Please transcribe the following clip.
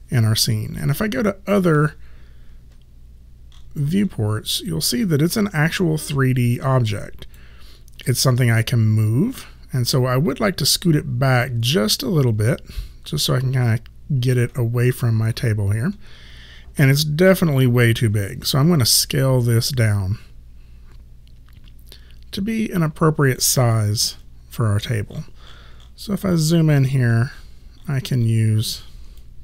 in our scene. And if I go to other viewports, you'll see that it's an actual 3D object. It's something I can move, and so I would like to scoot it back just a little bit, just so I can kind of get it away from my table here. And it's definitely way too big, so I'm going to scale this down to be an appropriate size for our table. So if I zoom in here, I can use